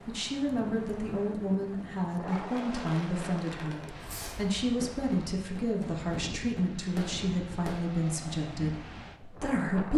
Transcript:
But she remembered that the old woman had at one time befriended her, and she was ready to forgive the harsh treatment to which she had finally been subjected. There are her